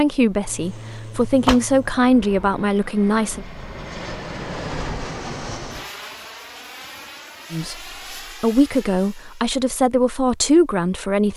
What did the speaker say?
Thank you, Bessie, for thinking so kindly about my looking nice. A week ago, I should have said they were far too grand for anything.